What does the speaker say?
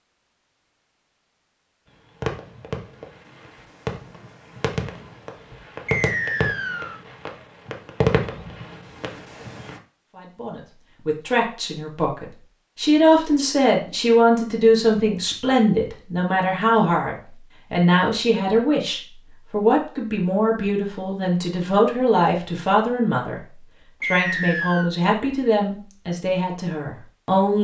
White bonnet with tracts in her pocket. She had often said she wanted to do something splendid, no matter how hard, and now she had her wish, for what could be more beautiful than to devote her life to father and mother, trying to make home as happy to them as they had to her.